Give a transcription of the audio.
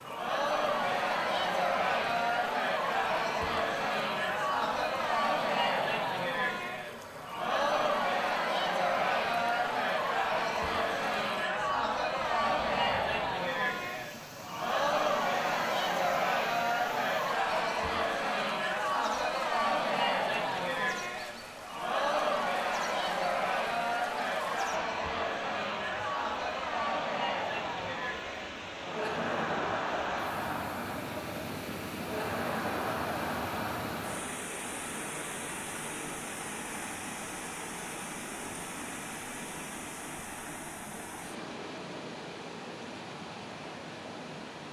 (no speech)